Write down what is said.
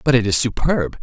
but it is superb.